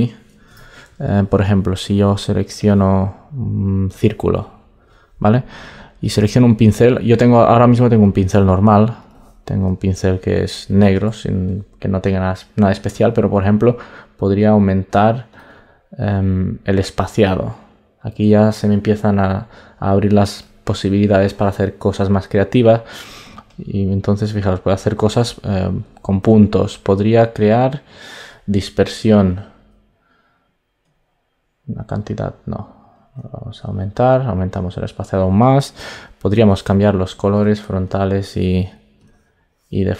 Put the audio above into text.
Por ejemplo, si yo selecciono un círculo, ¿vale? Y selecciono un pincel, ahora mismo tengo un pincel normal, tengo un pincel que es negro, que no tenga nada especial, pero por ejemplo podría aumentar el espaciado. Aquí ya se me empiezan a abrir las posibilidades para hacer cosas más creativas. Y entonces, fijaros, puedo hacer cosas con puntos. Podría crear dispersión. Una cantidad, no. Vamos a aumentar. Aumentamos el espaciado aún más. Podríamos cambiar los colores frontales y de